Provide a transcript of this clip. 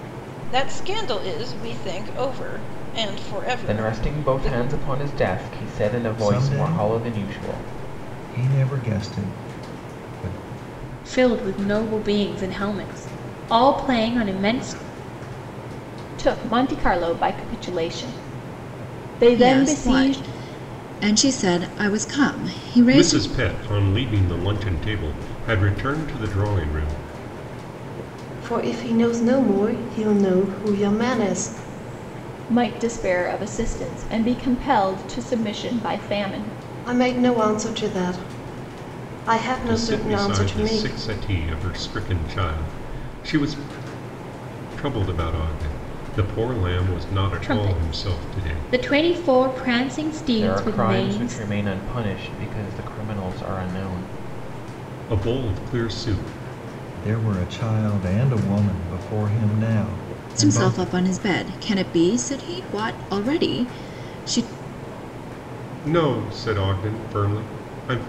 That scandal is, we think, over, and forever. Then resting both hands upon his desk, he said in a voice more hollow than usual. He never guessed it. But filled with noble beings in helmets, all playing on immense took Monte Carlo by capitulation. They then besieged... And she said, I was come. He raised... Mrs. Pett, on leaving the luncheon table, had returned to the drawing room. For if he knows no more, he'll know who your man is. Might despair of assistance, and be compelled to submission by famine. I make no answer to that. I have no certain answer to make. To sit beside the sick settee of her stricken child, she was troubled about Ogden. The poor lamb was not at all himself today. The 24 prancing steeds with manes. There are crimes which remain unpunished because the criminals are unknown. A bowl of clear soup. There were a child and a woman before him now. Raised himself up on his bed. Can it be? Said he. What? Already? She... No, said Ogden firmly. I'm